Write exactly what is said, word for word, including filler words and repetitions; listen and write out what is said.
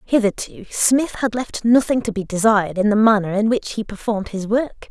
Hitherto, Smith had left nothing to be desired in the manner in which he performed his work.